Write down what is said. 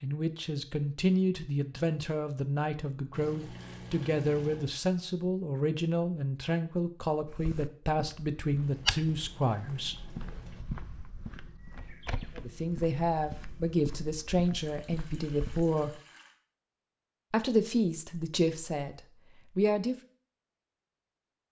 in which is continued the adventure of the Knight of the Grove, together with the sensible, original, and tranquil colloquy that passed between the two squires. Everything they have, but give to the stranger and pity the poor. After the feast the chief said, "We are